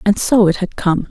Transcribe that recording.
And so it had come.